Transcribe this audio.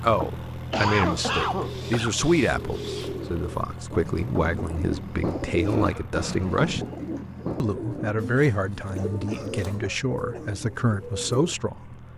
Oh, I made a mistake. These are sweet apples, said the fox, quickly waggling his big tail like a dusting brush. Baloo had a very hard time indeed getting to shore, as the current was so strong